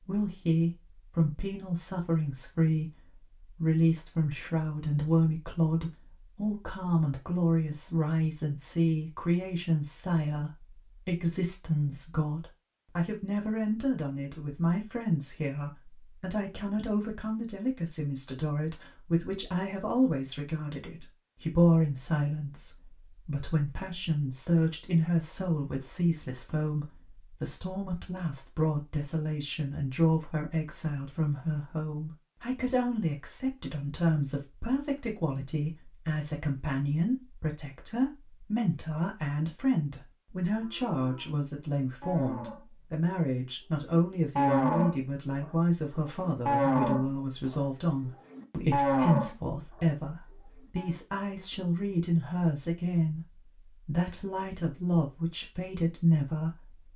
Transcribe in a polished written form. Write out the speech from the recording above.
Will he, from penal sufferings free, released from shroud and wormy clod, all calm and glorious rise and see creation's sire, existence God? I have never entered on it with my friends here, and I cannot overcome the delicacy, Mr. Dorrit, with which I have always regarded it. He bore in silence, but when passion surged in her soul with ceaseless foam, the storm at last brought desolation and drove her exiled from her home. I could only accept it on terms of perfect equality as a companion, protector, mentor, and friend. When her charge was at length formed, the marriage not only of the young lady but likewise of her father and widower was resolved on. If henceforth ever these eyes shall read in hers again that light of love which faded never,